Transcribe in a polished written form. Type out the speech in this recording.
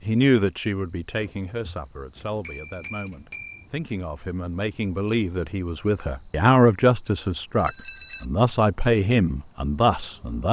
He knew that she would be taking her supper at Selby at that moment, thinking of him and making believe that he was with her. The hour of justice has struck, and thus I pay him, and thus, and thus.